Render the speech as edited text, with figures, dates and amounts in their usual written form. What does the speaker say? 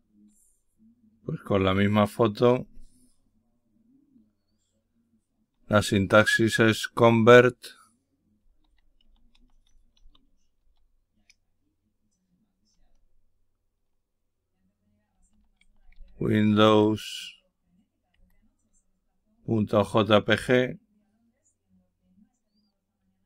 Pues con la misma foto, la sintaxis es convert windows.jpg